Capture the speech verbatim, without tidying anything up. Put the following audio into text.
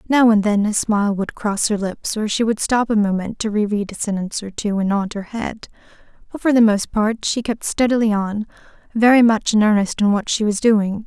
Now and then a smile would cross her lips, or she would stop a moment to reread a sentence or two and nod her head. But for the most part, she kept steadily on, very much in earnest in what she was doing.